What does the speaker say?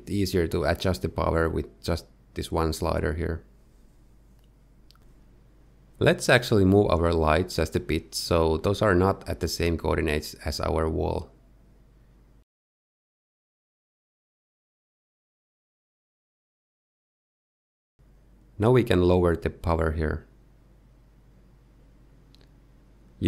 easier to adjust the power with just this one slider here. Let's actually move our light just a bit, so those are not at the same coordinates as our wall. Now we can lower the power here.